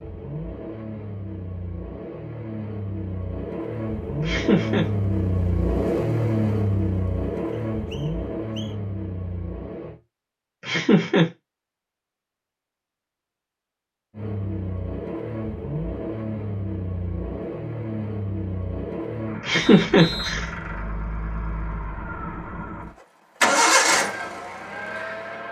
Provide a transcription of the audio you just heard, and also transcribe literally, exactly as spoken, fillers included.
(no speech)